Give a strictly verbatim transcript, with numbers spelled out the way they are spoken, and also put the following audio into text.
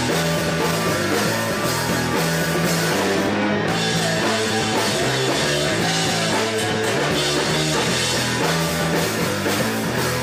(no speech)